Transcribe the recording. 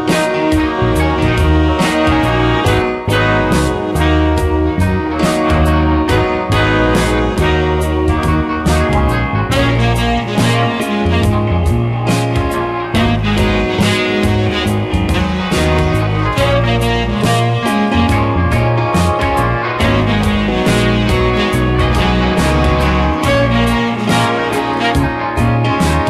(no speech)